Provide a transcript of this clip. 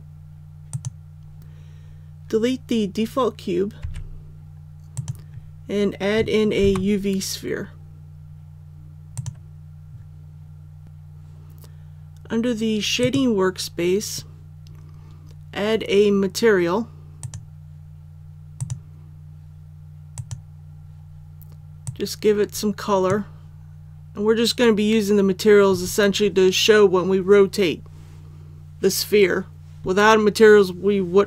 Delete the default cube and add in a UV sphere. Under the shading workspace, add a material just give it some color, and we're just going to be using the materials essentially to show when we rotate the sphere. Without materials we wouldn't